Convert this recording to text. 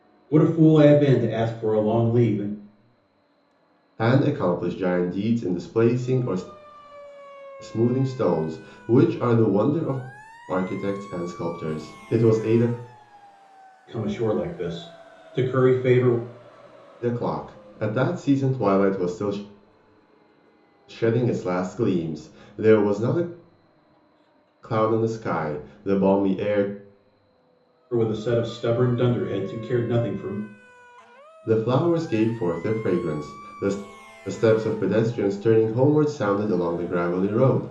What a fool I have been to ask for a long leave. And accomplish giant deeds in displacing or smoothing stones, which are the wonder of architects and sculptors. It was Ada come ashore like this, to curry favor the clock. At that season twilight was still shedding its last gleams. There was not a cloud in the sky. The balmy air with a set of stubborn dunderheads who cared nothing for him. The flowers gave forth their fragrance. The steps of pedestrians turning homeward sounded along the gravelly road.